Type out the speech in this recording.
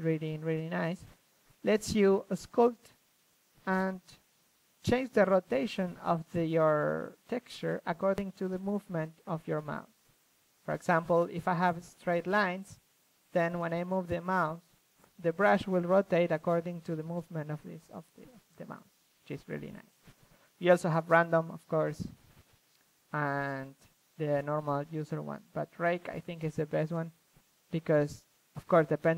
really nice. Lets you sculpt and change the rotation of your texture according to the movement of your mouse. For example, if I have straight lines, then when I move the mouse, the brush will rotate according to the movement of the mouse, which is really nice. We also have random, of course, and the normal user one. But rake, I think, is the best one because, of course, depending